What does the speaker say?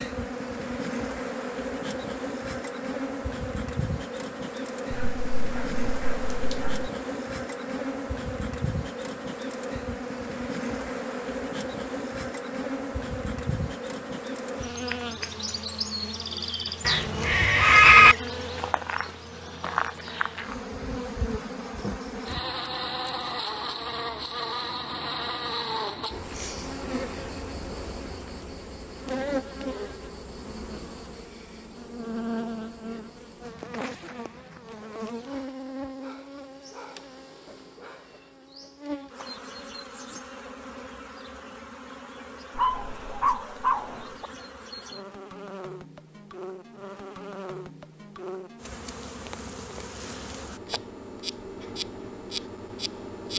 (no speech)